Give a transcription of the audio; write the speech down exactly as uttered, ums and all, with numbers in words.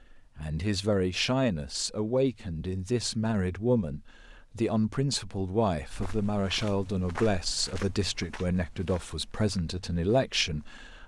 and his very shyness awakened in this married woman the unprincipled wife of the Maréchal de Noblesse of a district where Nekhludoff was present at an election,